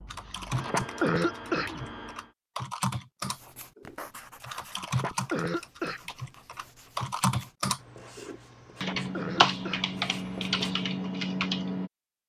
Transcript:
(no speech)